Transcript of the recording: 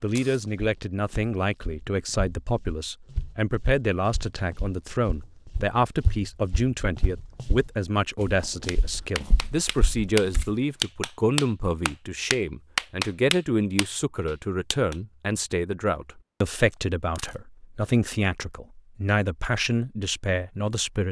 The leaders neglected nothing likely to excite the populace and prepared their last attack on the throne, their after-peace of June 20th, with as much audacity as skill. This procedure is believed to put Kondumpavi to shame and to get her to induce Sukara to return and stay the drought. Affected about her, nothing theatrical, neither passion, despair, nor the spirit